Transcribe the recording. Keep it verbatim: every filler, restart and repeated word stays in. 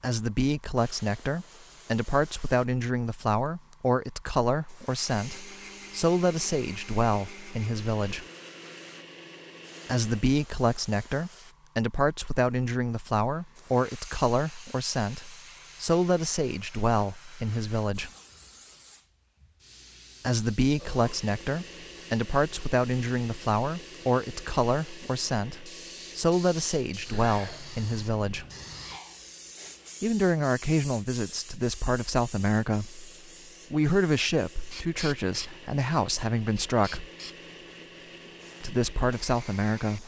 As the bee collects nectar, and departs without injuring the flower, or its colour or scent, so let a sage dwell in his village. As the bee collects nectar, and departs without injuring the flower, or its colour or scent, so let a sage dwell in his village. As the bee collects nectar, and departs without injuring the flower, or its colour or scent, so let a sage dwell in his village. Even during our occasional visits to this part of South America, we heard of a ship, two churches, and a house having been struck. To this part of South America,